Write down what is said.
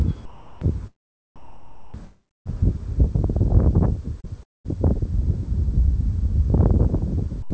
(no speech)